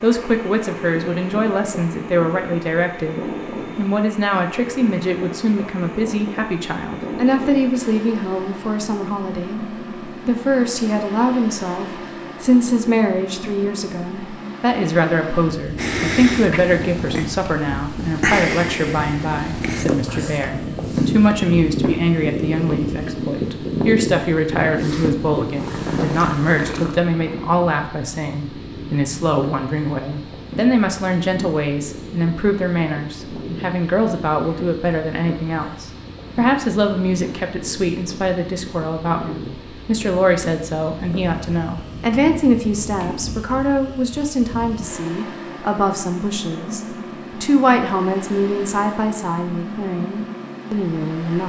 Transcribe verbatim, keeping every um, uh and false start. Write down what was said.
Those quick wits of hers would enjoy lessons if they were rightly directed, and what is now a tricksy midget would soon become a busy, happy child. Enough that he was leaving home for a summer holiday, the first he had allowed himself since his marriage three years ago. That is rather a poser. I think you had better give her some supper now, and a private lecture by and by, said Mister Bear, too much amused to be angry at the young lady's exploit. Here Stuffy retired into his bowl again, and did not emerge till Demi made them all laugh by saying, in his slow, wondering way, "Then they must learn gentle ways, and improve their manners, and having girls about will do it better than anything else." Perhaps his love of music kept it sweet in spite of the discord about him. Mister Lorry said so, and he ought to know. Advancing a few steps, Ricardo was just in time to see, above some bushes, two white helmets moving side by side in the clearing. Any room, or not.